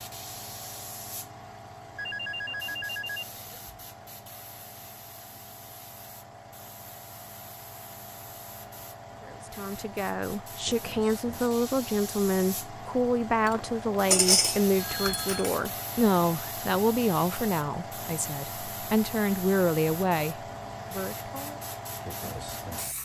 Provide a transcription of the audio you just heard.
It's time to go. Shook hands with the little gentleman, coolly bowed to the lady, and moved towards the door. No, that will be all for now, I said, and turned wearily away. Bird call?